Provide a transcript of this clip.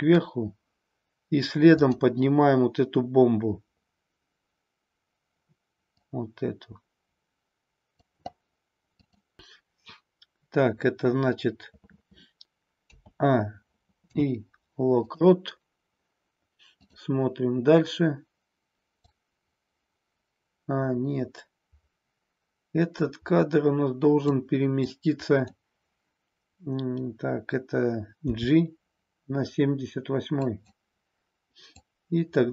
кверху и следом поднимаем вот эту бомбу. Вот эту. Так, это значит и локрот. Смотрим дальше. Нет. Этот кадр у нас должен переместиться. Так, это G на 78. И тогда